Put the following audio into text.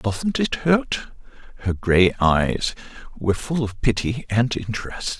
Doesn't it hurt?" Her grey eyes were full of pity and interest.